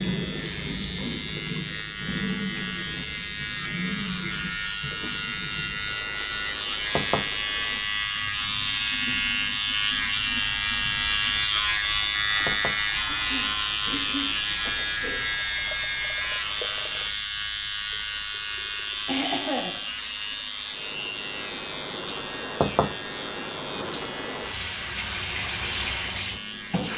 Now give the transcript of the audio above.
(no speech)